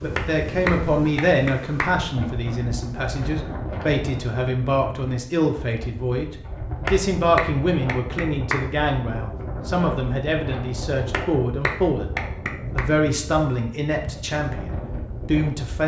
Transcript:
But there came upon me then a compassion for these innocent passengers, fated to have embarked on this ill-fated voyage. Disembarking women were clinging to the gangway. Some of them had evidently surged forward and fallen. A very stumbling, inept champion, doomed to failure